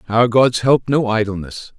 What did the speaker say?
Our gods help no idleness.